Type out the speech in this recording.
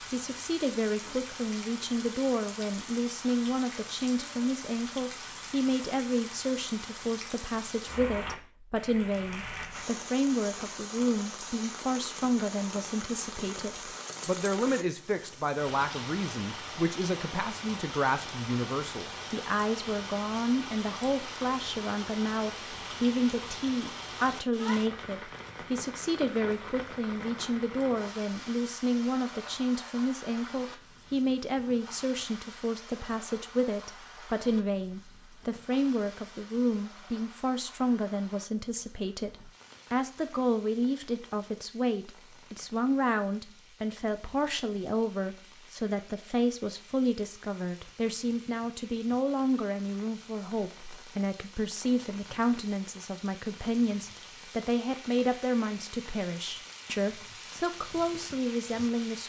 He succeeded very quickly in reaching the door, when, loosening one of the chains from his ankle, he made every exertion to force the passage with it, but in vain, the framework of the room being far stronger than was anticipated. But their limit is fixed by their lack of reason, which is a capacity to grasp the universal. The eyes were gone, and the whole flesh around the mouth, even the teeth, utterly naked. He succeeded very quickly in reaching the door, when, loosening one of the chains from his ankle, he made every exertion to force the passage with it, but in vain, the framework of the room being far stronger than was anticipated. As the gull relieved it of its weight, it swung round, and fell partially over, so that the face was fully discovered. There seemed now to be no longer any room for hope, and I could perceive in the countenances of my companions that they had made up their minds to perish. So closely resembling the